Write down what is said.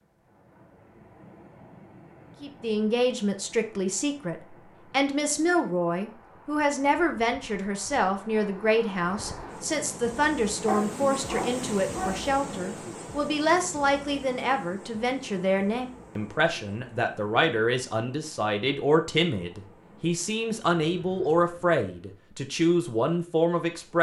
keep the engagement strictly secret, and Miss Milroy, who has never ventured herself near the great house since the thunderstorm forced her into it for shelter, will be less likely than ever to venture there next. Impression that the writer is undecided or timid. He seems unable or afraid to choose one form of expression